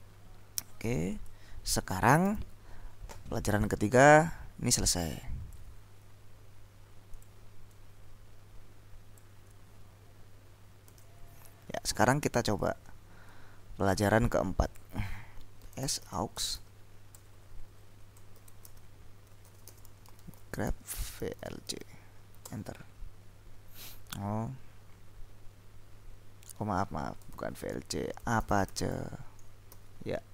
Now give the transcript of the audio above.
Oke, sekarang pelajaran ketiga ini selesai. Ya, sekarang kita coba pelajaran keempat. aux grep vlc, enter. Oh maaf, bukan VLC, apa aja ya.